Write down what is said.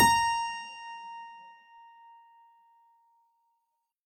(no speech)